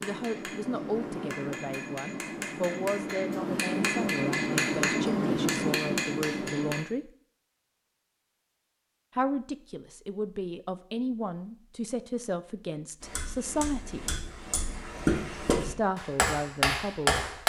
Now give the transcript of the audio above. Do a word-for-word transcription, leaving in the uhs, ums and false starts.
The hope was not altogether a vague one, for was there not a man somewhere underneath those chimneys she saw over the roof of the laundry? How ridiculous it would be of any one to set herself against society! Startled rather than troubled,